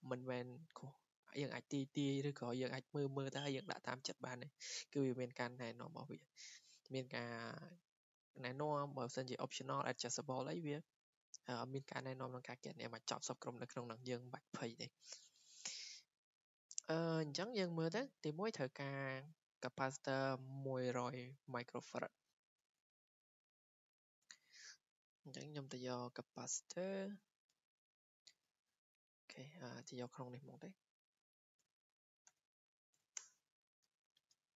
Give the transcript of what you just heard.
mình menយើងអាចទីឬក៏យើងអាចមើលទៅហើយយើងដាក់តាមចិត្តបានគឺវាមានការណែនាំរបស់វាមានការណែនាំបើសិនជា optional adjustable អីវាមានការណែនាំក្នុងការគណនាមកចប់សពក្រុមនៅក្នុងនឹងយើងមិនបាច់ភ័យទេអញ្ចឹងយើងមើលទៅទី1ត្រូវការ capacitor 100 microfarad អញ្ចឹងខ្ញុំទៅយក capacitor អូខេទៅយកក្នុងនេះមកទេ